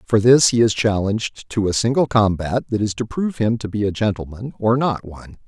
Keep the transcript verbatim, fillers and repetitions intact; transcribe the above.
For this, he is challenged to a single combat that is to prove him to be a gentleman or not one.